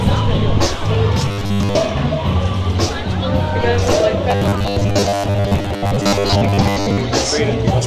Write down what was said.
(no speech)